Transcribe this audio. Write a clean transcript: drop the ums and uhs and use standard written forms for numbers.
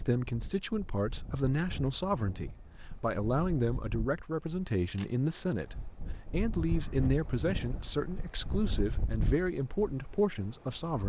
them constituent parts of the national sovereignty by allowing them a direct representation in the Senate, and leaves in their possession certain exclusive and very important portions of sovereign